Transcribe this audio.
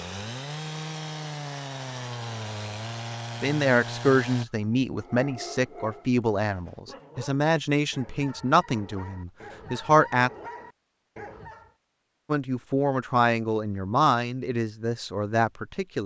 In their excursions they meet with many sick or feeble animals. His imagination paints nothing to him. His heart acts. When you form a triangle in your mind, it is this or that particular